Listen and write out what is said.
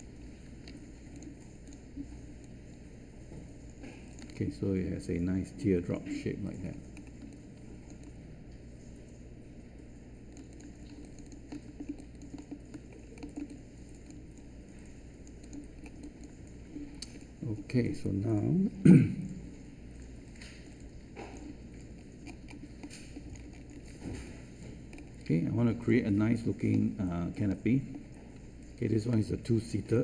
Okay, so it has a nice teardrop shape like that. Okay, so now okay, I want to create a nice looking canopy. Okay, this one is a 2-seater.